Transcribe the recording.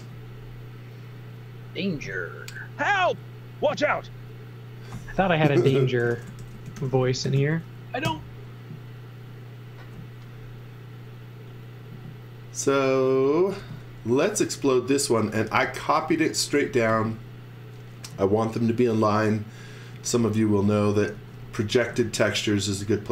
Danger. Help! Watch out! I thought I had a danger voice in here. I don't. So let's explode this one, and I copied it straight down. I want them to be in line. Some of you will know that projected textures is a good place.